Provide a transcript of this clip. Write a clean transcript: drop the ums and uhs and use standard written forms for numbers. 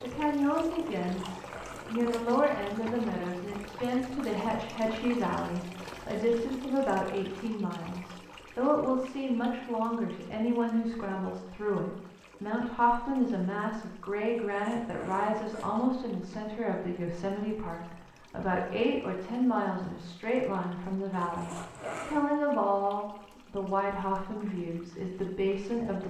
It had no significance near the lower end of the meadows and extends to the Hetchy Valley, a distance of about 18 miles. Though it will seem much longer to anyone who scrambles through it, Mount Hoffman is a mass of gray granite that rises almost in the center of the Yosemite Park, about 8 or 10 miles in a straight line from the valley. Telling of all the wide Hoffman views is the basin of the